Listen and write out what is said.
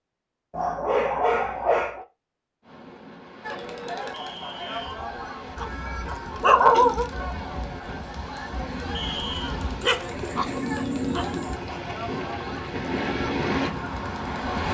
(no speech)